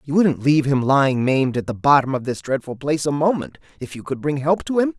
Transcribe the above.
You wouldn't leave him lying maimed at the bottom of this dreadful place a moment if you could bring help to him?